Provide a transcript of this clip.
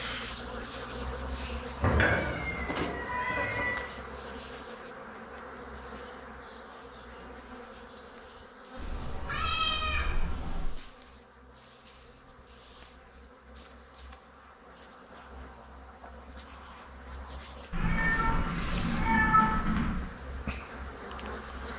(no speech)